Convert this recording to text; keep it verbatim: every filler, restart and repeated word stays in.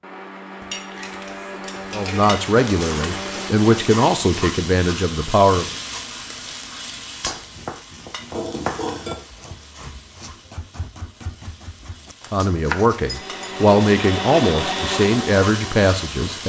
twelve knots regularly, and which can also take advantage of the power of economy of working, while making almost the same average passages